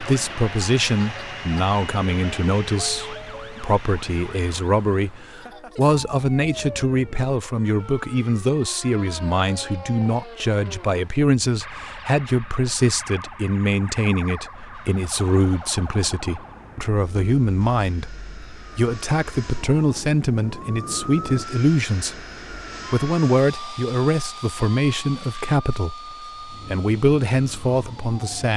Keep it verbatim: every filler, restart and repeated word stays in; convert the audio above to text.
This proposition, now coming into notice, property is robbery, was of a nature to repel from your book even those serious minds who do not judge by appearances, had you persisted in maintaining it in its rude simplicity. Of the human mind, you attack the paternal sentiment in its sweetest illusions. With one word, you arrest the formation of capital, and we build henceforth upon the sand